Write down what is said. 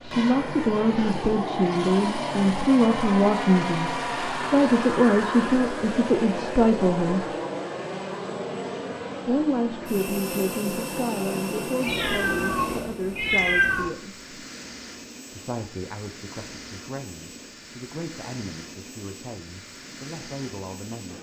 He locked the door of his bedchamber and threw up her walking boots. Light as it was, she felt as if it would stifle her. One last trip he was taking to Scotland before discovering the other solid field. Society arose the crescent of grain. To the greater eminence which he retained, the less able are the men